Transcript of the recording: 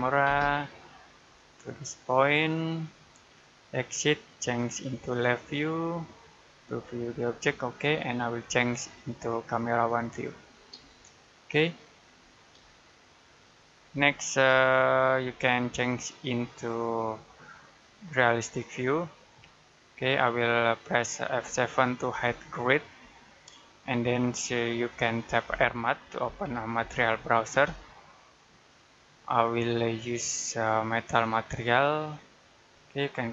camera, to this point, exit, change into left view to view the object. Okay, and I will change into camera 1 view. Okay, next you can change into realistic view. Okay, I will press F7 to hide grid, and then you can tap AirMatte to open a material browser. I will use metal material. Okay, you can